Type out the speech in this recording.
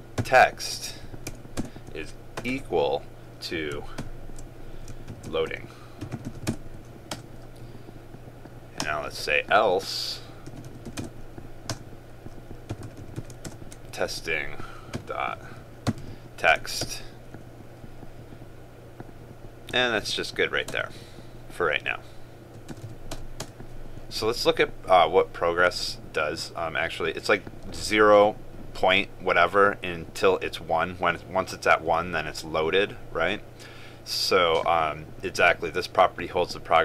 text is equal to loading. And now let's say else testing dot text, and that's just good right there for right now. So let's look at what progress does. Actually, it's like 0 point whatever until it's 1. Once it's at 1, then it's loaded, right? So exactly, this property holds the